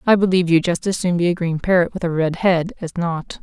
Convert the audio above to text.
I believe you'd just as soon be a green parrot with a red head as not.